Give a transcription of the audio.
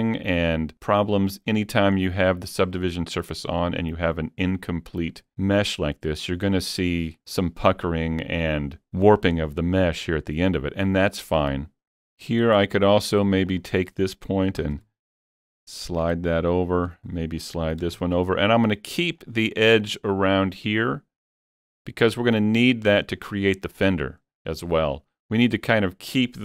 and problems anytime you have the subdivision surface on and you have an incomplete mesh like this. You're going to see some puckering and warping of the mesh here at the end of it, and that's fine. Here I could also maybe take this point and slide that over, maybe slide this one over, and I'm going to keep the edge around here because we're going to need that to create the fender as well. We need to kind of keep